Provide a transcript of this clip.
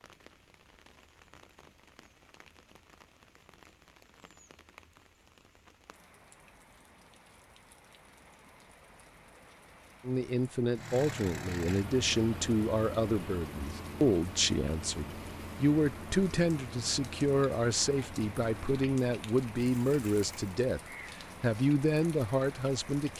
The infinite alternately in addition to our other burdens. Old, she answered. You were too tender to secure our safety by putting that would-be murderess to death. Have you then the heart, husband, to